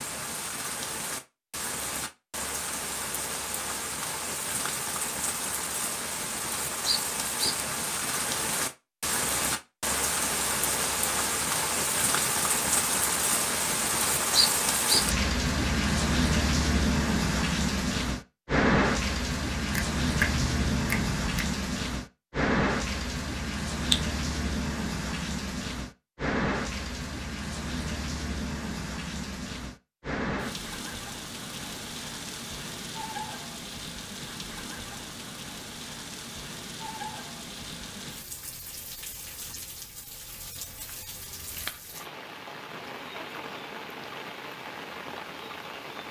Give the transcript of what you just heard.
(no speech)